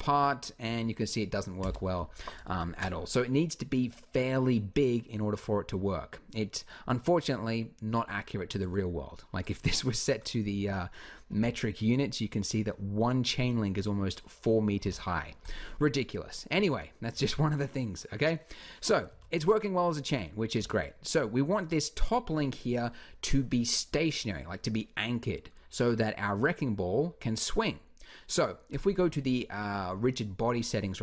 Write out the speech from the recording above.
part, and you can see it doesn't work well at all. So it needs to be fairly big in order for it to work. It's unfortunately not accurate to the real world. Like if this was set to the metric units, you can see that one chain link is almost 4 meters high. Ridiculous. Anyway, that's just one of the things, okay? So it's working well as a chain, which is great. So we want this top link here to be stationary, like to be anchored, so that our wrecking ball can swing. So if we go to the rigid body settings